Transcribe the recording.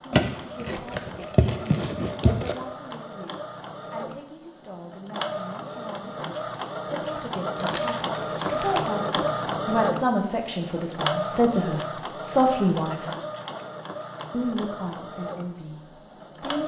who had some affection for this woman, said to her, "Softly, wife, whom look on and envy."